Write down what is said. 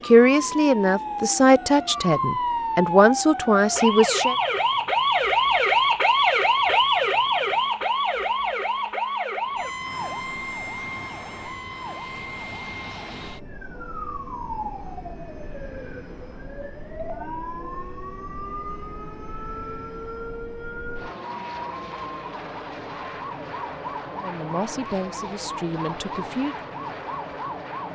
Curiously enough, the sight touched Haddon, and once or twice he was on the mossy banks of a stream and took a few